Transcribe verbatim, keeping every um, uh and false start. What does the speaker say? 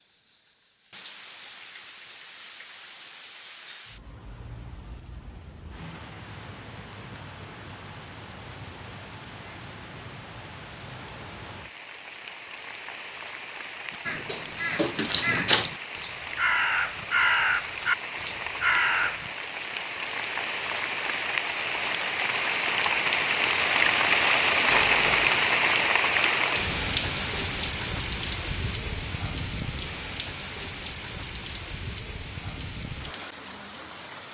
(no speech)